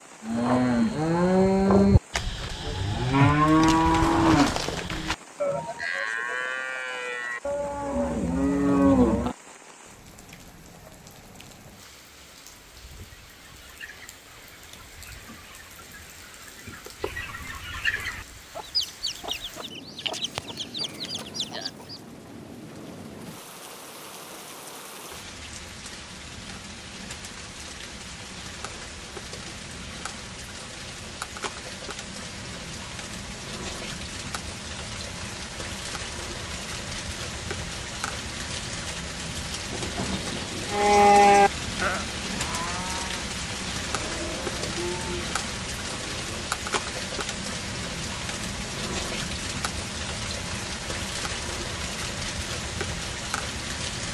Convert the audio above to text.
(no speech)